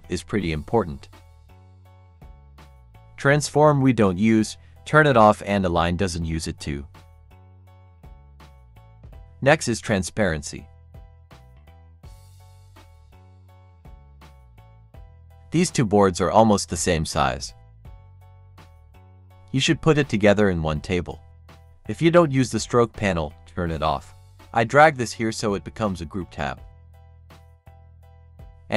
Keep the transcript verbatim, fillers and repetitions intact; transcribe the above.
is pretty important. Transform we don't use, turn it off, and align doesn't use it too. Next is transparency. These two boards are almost the same size. You should put it together in one table. If you don't use the stroke panel, turn it off. I drag this here so it becomes a group tab.